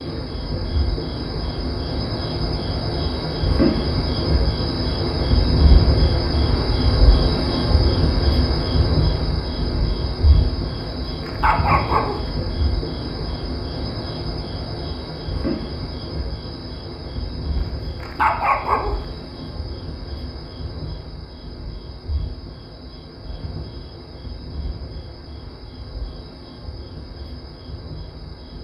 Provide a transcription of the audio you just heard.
(no speech)